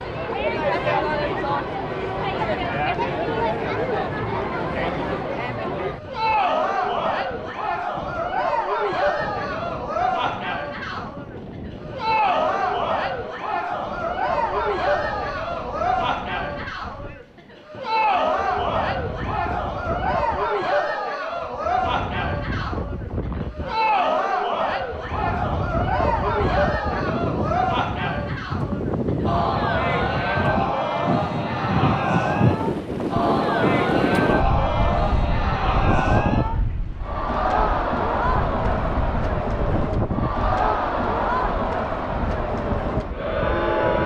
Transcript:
(no speech)